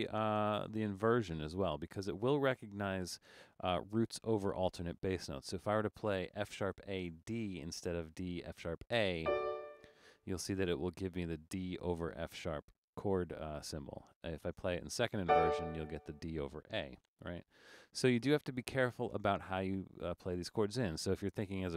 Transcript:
the inversion as well, because it will recognize roots over alternate bass notes. So if I were to play F sharp A D instead of D F sharp A, you'll see that it will give me the D over F sharp chord symbol. If I play it in second inversion, you'll get the D over A, right? So you do have to be careful about how you play these chords in. So if you're thinking as